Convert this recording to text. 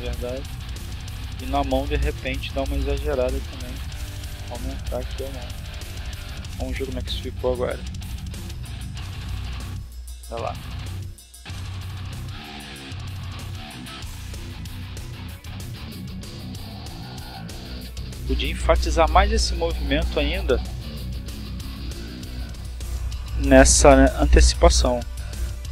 verdade. E na mão de repente dá uma exagerada também. Aumentar aqui a mão. Vamos ver como é que isso ficou agora. Olha lá. Podia enfatizar mais esse movimento ainda nessa antecipação.